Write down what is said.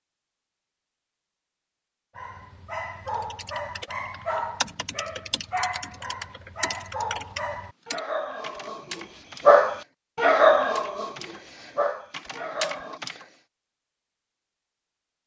(no speech)